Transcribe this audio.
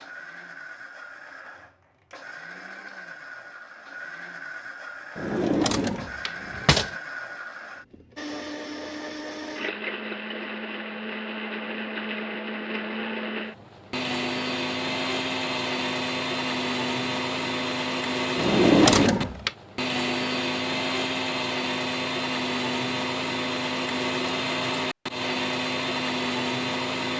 (no speech)